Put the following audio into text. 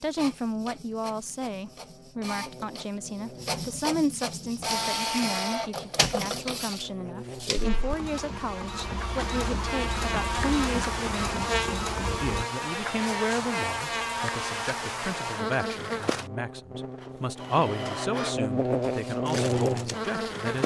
Judging from what you all say, remarked Aunt Jamesina, the sum in substance is that you can learn, if you've got natural gumption enough, in 4 years of college, what it would take about 20 years of living condition. Here, that we became aware of a law, that the subjective principles of action, and maxims, must always be so assumed that they can also hold as objective, that is,